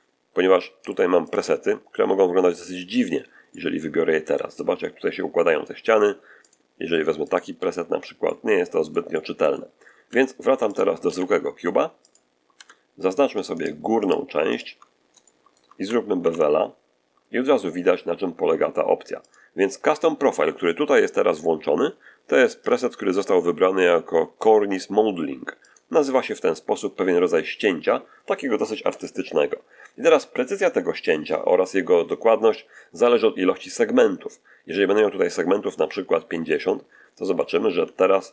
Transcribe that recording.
ponieważ tutaj mam presety, które mogą wyglądać dosyć dziwnie, jeżeli wybiorę je teraz. Zobaczcie, jak tutaj się układają te ściany. Jeżeli wezmę taki preset na przykład, nie jest to zbytnio czytelne. Więc wracam teraz do zwykłego cube'a. Zaznaczmy sobie górną część i zróbmy bezela. I od razu widać, na czym polega ta opcja. Więc Custom Profile, który tutaj jest teraz włączony, to jest preset, który został wybrany jako Cornice Modeling. Nazywa się w ten sposób pewien rodzaj ścięcia, takiego dosyć artystycznego. I teraz precyzja tego ścięcia oraz jego dokładność zależy od ilości segmentów. Jeżeli będę miał tutaj segmentów na przykład 50, to zobaczymy, że teraz